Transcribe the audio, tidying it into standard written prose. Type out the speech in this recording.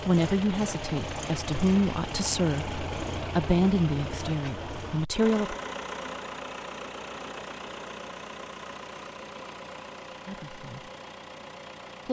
Whenever you hesitate as to whom you ought to serve, abandon the exterior, the material.